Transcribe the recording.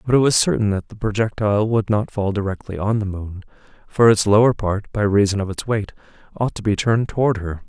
but it was certain that the projectile would not fall directly on the moon, for its lower part, by reason of its weight, ought to be turned toward her.